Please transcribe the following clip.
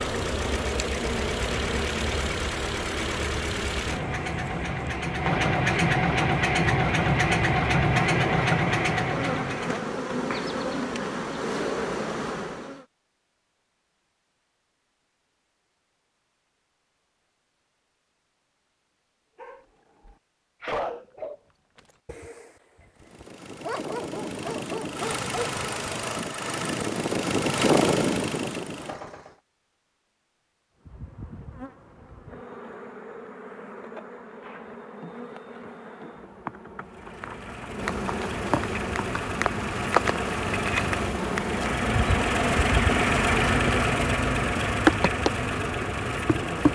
(no speech)